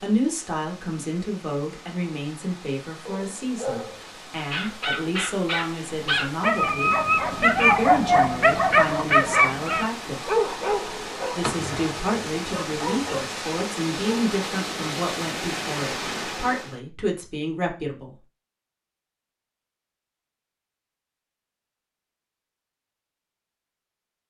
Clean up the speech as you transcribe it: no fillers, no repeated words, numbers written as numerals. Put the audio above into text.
A new style comes into vogue and remains in favor for a season, and, at least so long as it is a novelty, people very generally find the new style attractive. This is due partly to the relief of sports in being different from what went before it, partly to its being reputable.